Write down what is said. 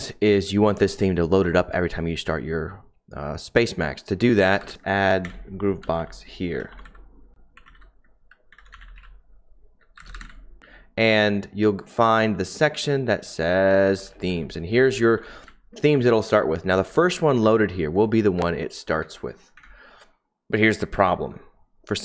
is you want this theme to load it up every time you start your Spacemacs. To do that, add Groovebox here. And you'll find the section that says themes. And here's your themes it'll start with. Now the first one loaded here will be the one it starts with. But here's the problem.